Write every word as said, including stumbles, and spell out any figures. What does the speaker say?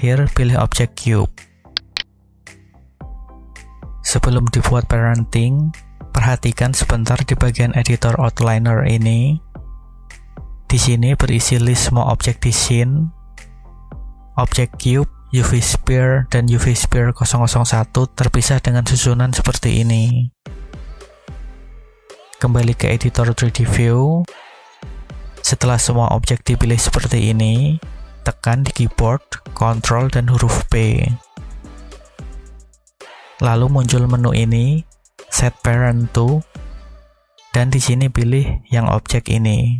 Here pilih objek cube. Sebelum dibuat parenting, perhatikan sebentar di bagian editor outliner ini. Di sini berisi list semua objek di scene, objek cube, U V sphere, dan U V sphere nol nol satu terpisah dengan susunan seperti ini. Kembali ke editor tiga D View. Setelah semua objek dipilih seperti ini, tekan di keyboard, Ctrl dan huruf P. Lalu muncul menu ini, Set Parent to, dan di sini pilih yang objek ini.